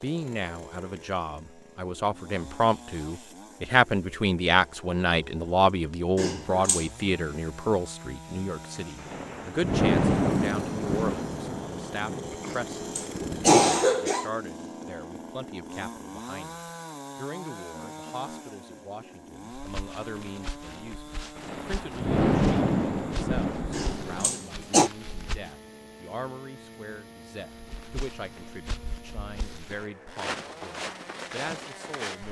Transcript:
Being now out of a job, I was offered impromptu. It happened between the acts one night in the lobby of the old Broadway Theater near Pearl Street, New York City. A good chance to go down to New Orleans on the staff of the Crescent. We started there with plenty of capital behind it. During the war, the hospitals at Washington, among other means of their use, printed themselves, surrounded by wounds and death, the Armory Square Gazette, to which I contributed shine and varied pomp. But as the soul